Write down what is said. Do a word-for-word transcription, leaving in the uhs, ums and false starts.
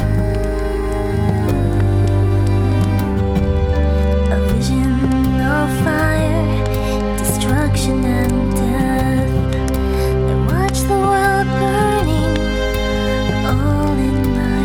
(no speech)